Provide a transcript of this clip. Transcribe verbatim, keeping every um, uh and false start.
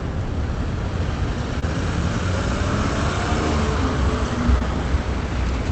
(no speech)